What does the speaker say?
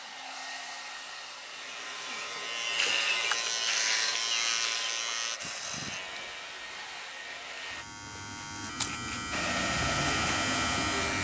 (no speech)